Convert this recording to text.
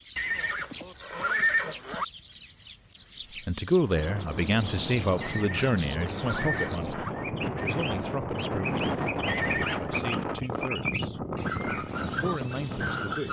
And to go there, I began to save up for the journey out of my pocket money, which was only 3 per week, out of which I saved 2/3, and 4 and 9 to boot.